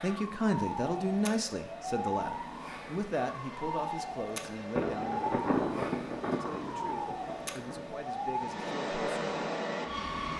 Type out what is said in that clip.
"Thank you kindly, that'll do nicely," said the lad. And with that, he pulled off his clothes and lay down in the pool. To tell you the truth, it was quite as big as a